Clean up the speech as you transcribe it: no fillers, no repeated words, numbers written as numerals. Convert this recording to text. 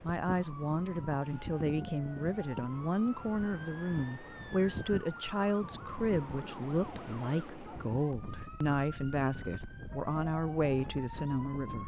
My eyes wandered about until they became riveted on one corner of the room, where stood a child's crib which looked like gold. Knife and basket were on our way to the Sonoma River.